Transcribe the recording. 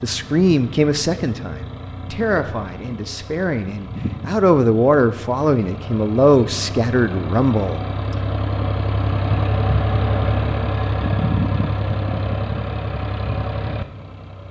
The scream came a second time, terrified and despairing, and out over the water following it came a low, scattered rumble.